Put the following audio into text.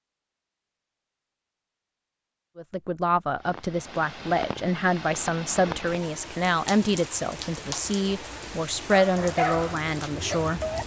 with liquid lava up to this black ledge, and had by some subterraneous canal emptied itself into the sea or spread under the low land on the shore.